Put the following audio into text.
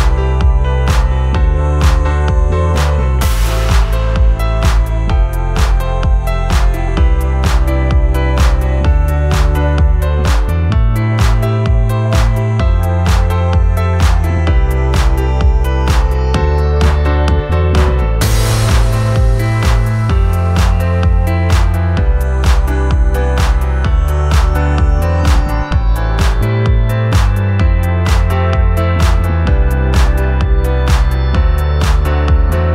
(no speech)